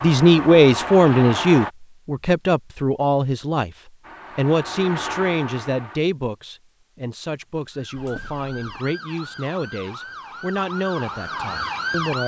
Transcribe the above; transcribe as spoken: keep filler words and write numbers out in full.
These neat ways, formed in his youth, were kept up through all his life, and what seems strange is that day books, and such books as you will find in great use nowadays, were not known at that time.